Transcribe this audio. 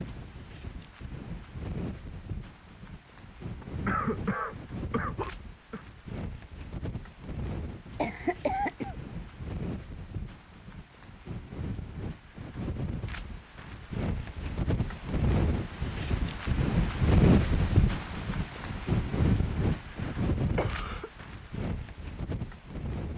(no speech)